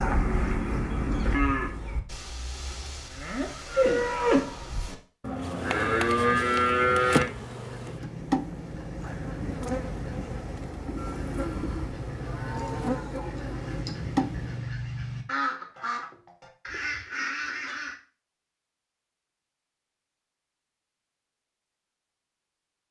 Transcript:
(no speech)